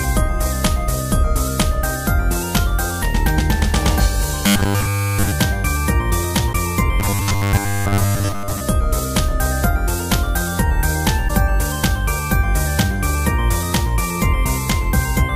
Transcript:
(no speech)